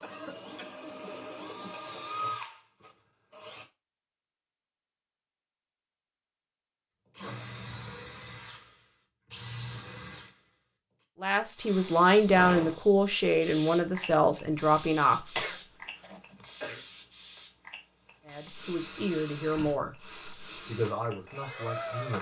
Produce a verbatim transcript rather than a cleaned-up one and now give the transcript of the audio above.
Last, he was lying down in the cool shade in one of the cells and dropping off. Ed, who was eager to hear more. Because I was not like you.